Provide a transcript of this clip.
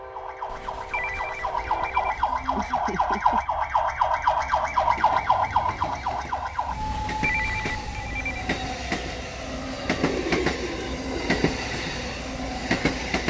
(no speech)